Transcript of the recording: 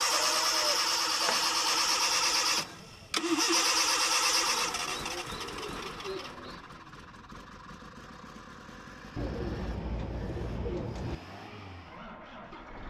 (no speech)